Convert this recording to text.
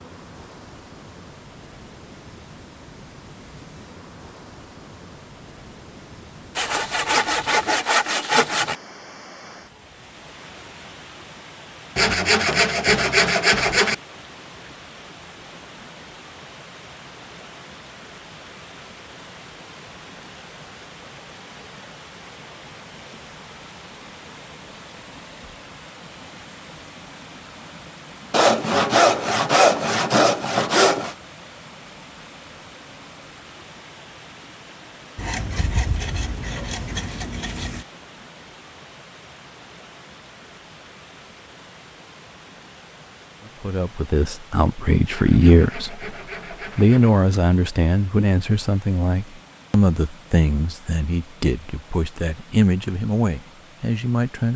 Put up with this outrage for years. Leonora, as I understand, would answer something like, "Some of the things that he did to push that image of him away," as you might try